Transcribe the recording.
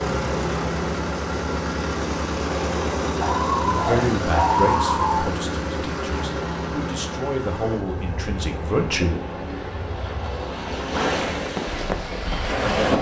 Very bad grades for Protestant teachers would destroy the whole intrinsic virtue